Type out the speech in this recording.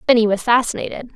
Benny was fascinated.